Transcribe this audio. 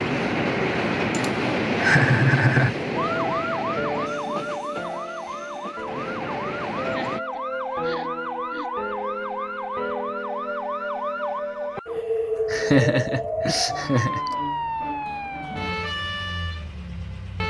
(no speech)